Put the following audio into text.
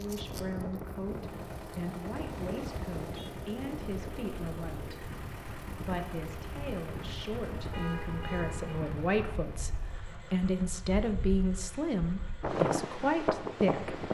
bluish brown coat and white waistcoat, and his feet were white. But his tail was short in comparison with Whitefoot's, and instead of being slim, it's quite thick.